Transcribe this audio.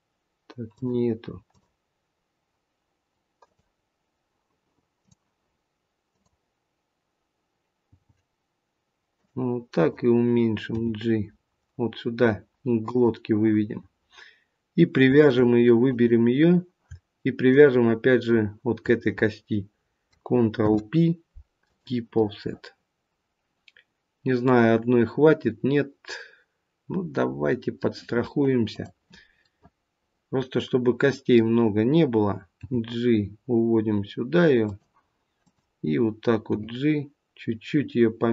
Так, нету. Вот так и уменьшим G. Вот сюда глотки выведем. И привяжем ее, выберем ее. И привяжем опять же вот к этой кости. Ctrl-P, Keep Offset. Не знаю, одной хватит, нет. Ну давайте подстрахуемся. Просто чтобы костей много не было. G уводим сюда ее. И вот так вот G. Чуть-чуть ее поменяем.